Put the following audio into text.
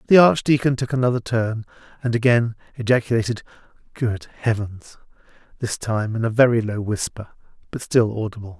The Archdeacon took another turn, and again ejaculated, "Good heavens!" this time in a very low whisper, but still audible.